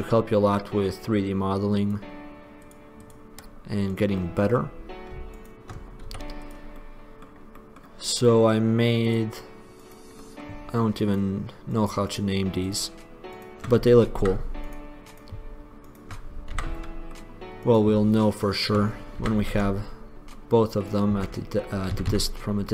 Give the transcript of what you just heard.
help you a lot with 3D modeling and getting better. So I don't even know how to name these, but they look cool. Well, we'll know for sure when we have both of them at from a